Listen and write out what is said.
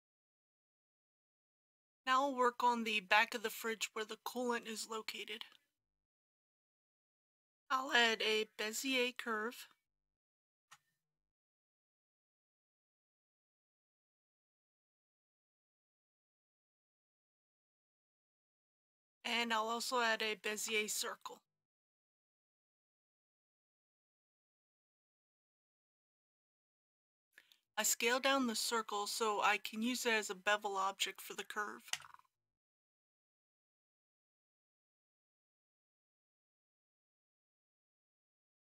Now we'll work on the back of the fridge where the coolant is located. I'll add a Bezier curve. And I'll also add a Bezier circle. I scale down the circle so I can use it as a bevel object for the curve.